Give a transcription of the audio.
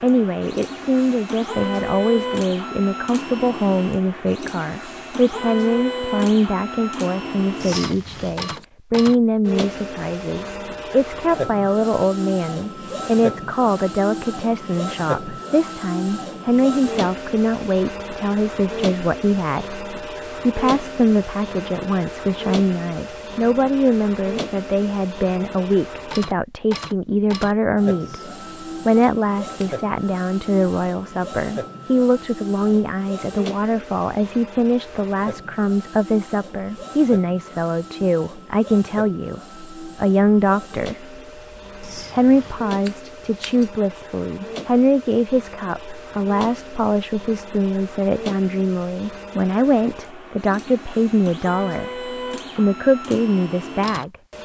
Anyway, it seemed as if they had always lived in a comfortable home in the freight car, with Henry flying back and forth from the city each day, bringing them new surprises. It's kept by a little old man, and it's called a delicatessen shop. This time, Henry himself could not wait to tell his sisters what he had. He passed them the package at once with shining eyes. Nobody remembered that they had been a week without tasting either butter or meat. When at last they sat down to the royal supper, he looked with longing eyes at the waterfall as he finished the last crumbs of his supper. He's a nice fellow, too, I can tell you. A young doctor. Henry paused to chew blissfully. Henry gave his cup a last polish with his spoon and set it down dreamily. When I went, the doctor paid me $1, and the cook gave me this bag.